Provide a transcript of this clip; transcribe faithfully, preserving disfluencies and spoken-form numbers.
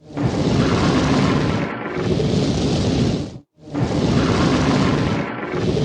(no speech)